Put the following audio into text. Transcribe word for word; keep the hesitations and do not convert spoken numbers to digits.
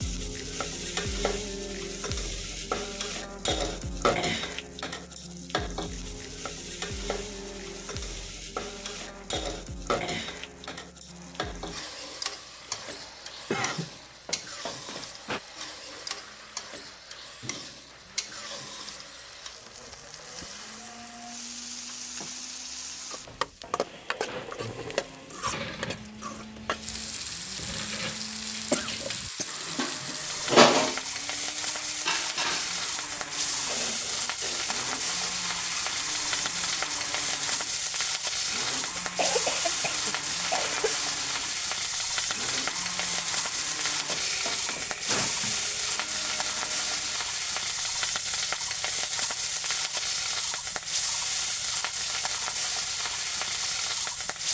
(no speech)